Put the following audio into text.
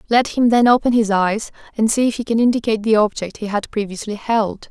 Let him then open his eyes and see if he can indicate the object he had previously held.